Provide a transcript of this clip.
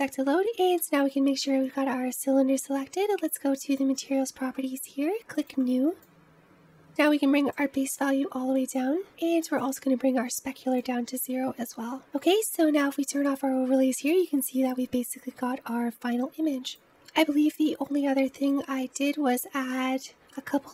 Back to load, and so now we can make sure we've got our cylinder selected. Let's go to the materials properties here, click new. Now we can bring our base value all the way down, and we're also going to bring our specular down to 0 as well. Okay, so now if we turn off our overlays here, you can see that we've basically got our final image. I believe the only other thing I did was add a couple